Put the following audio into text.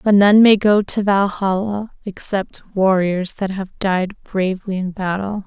But none may go to Valhalla except warriors that have died bravely in battle.